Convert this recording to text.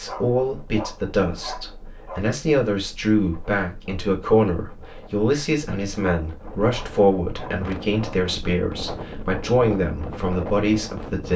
all bit the dust, and as the others drew back into a corner, Ulysses and his men rushed forward and regained their spears by drawing them from the bodies of the dead.